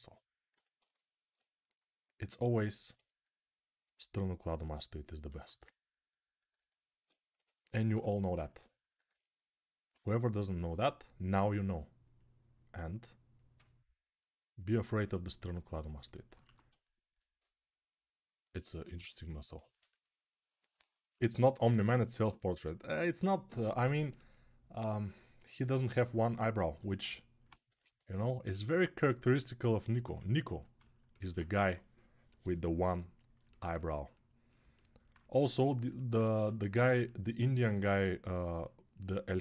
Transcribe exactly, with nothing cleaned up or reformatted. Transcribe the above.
So it's always Stone Cloud Master, it is the best. And you all know that. Whoever doesn't know that, now you know. And be afraid of the Stone Cloud Master. It's an interesting muscle. It's not Omni-Man, it's self-portrait. Uh, it's not, uh, I mean, um, he doesn't have one eyebrow, which, you know, is very characteristical of Nico. Nico is the guy with the one eyebrow. Also, the the, the guy, the Indian guy, uh, the El